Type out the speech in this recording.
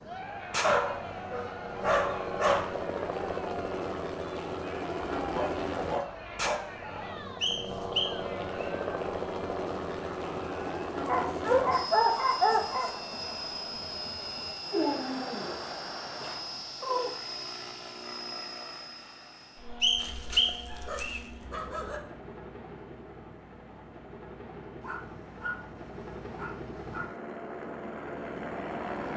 (no speech)